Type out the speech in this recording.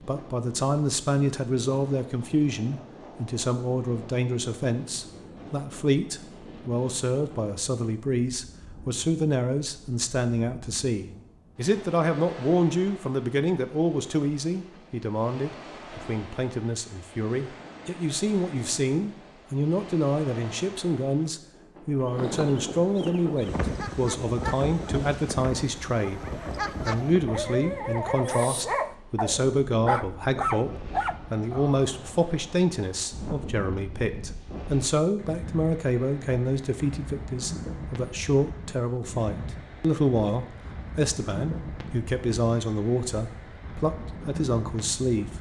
But by the time the Spaniards had resolved their confusion into some order of dangerous offence, that fleet, well served by a southerly breeze, was through the Narrows and standing out to sea. "Is it that I have not warned you from the beginning that all was too easy?" he demanded, between plaintiveness and fury. "Yet you've seen what you've seen, and you'll not deny that in ships and guns we are returning stronger than we went." Was of a kind to advertise his trade, and ludicrously in contrast with the sober garb of Hagthorpe and the almost foppish daintiness of Jeremy Pitt. And so back to Maracaibo came those defeated victors of that short, terrible fight. In a little while, Esteban, who kept his eyes on the water, plucked at his uncle's sleeve.